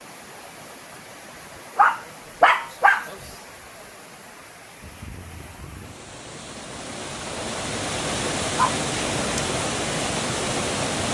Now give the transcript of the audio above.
(no speech)